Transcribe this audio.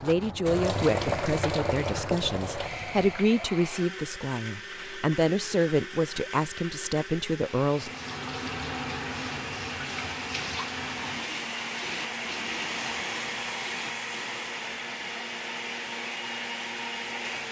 Lady Julia Quick, present at their discussions, had agreed to receive the squire, and then a servant was to ask him to step into the Earl's